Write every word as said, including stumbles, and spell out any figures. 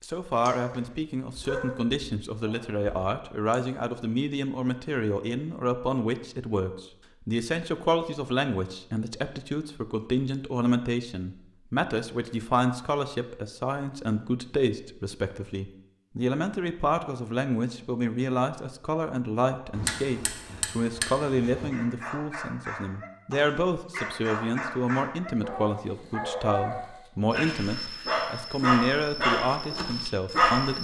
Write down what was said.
So far I have been speaking of certain conditions of the literary art arising out of the medium or material in or upon which it works. The essential qualities of language and its aptitude for contingent ornamentation. Matters which define scholarship as science and good taste, respectively. The elementary particles of language will be realized as color and light and shape through a scholarly living in the full sense of them. They are both subservient to a more intimate quality of good style. More intimate, as coming nearer to the artist himself, founded